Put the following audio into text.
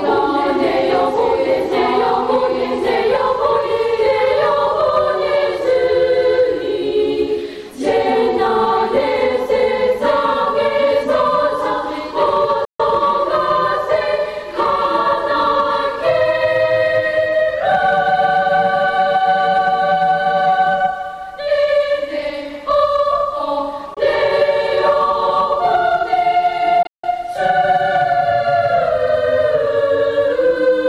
(no speech)